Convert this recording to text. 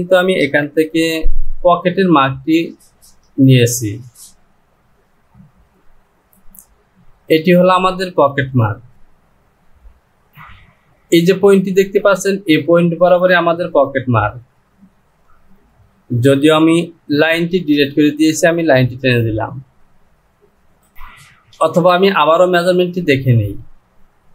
কিন্তু আমি এখান থেকে পকেটের মার্কটি নিয়েছি। এটি হলো আমাদের পকেট মার্ক। এই যে পয়েন্টটি দেখতে পাচ্ছেন, এই পয়েন্ট বরাবরই আমাদের পকেট মার্ক। যদিও আমি লাইনটি ডিলিট করে দিয়েছি, আমি লাইনটি টেনে দিলাম, অথবা আমি আবারও মেজারমেন্টটি দেখে নিই।